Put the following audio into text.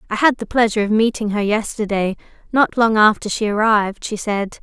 "I had the pleasure of meeting her yesterday, not long after she arrived," she said.